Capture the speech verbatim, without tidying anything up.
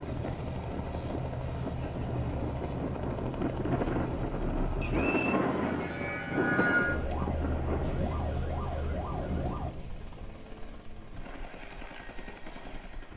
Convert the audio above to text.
(no speech)